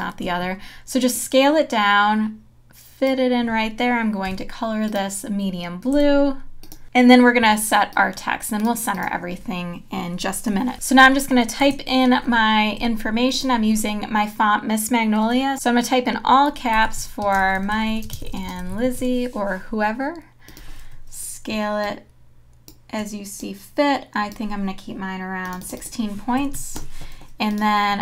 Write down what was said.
not the other. So just scale it down, fit it in right there. I'm going to color this medium blue. And then we're gonna set our text, and we'll center everything in just a minute. So now I'm just gonna type in my information. I'm using my font Miss Magnolia. So I'm gonna type in all caps for Mike and Lizzie or whoever. Scale it as you see fit. I think I'm gonna keep mine around 16 points. And then